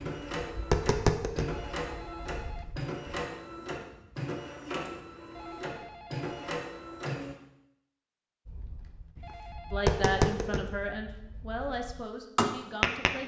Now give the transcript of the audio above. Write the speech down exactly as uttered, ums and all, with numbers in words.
like that in front of her, and well, I suppose she'd gone to play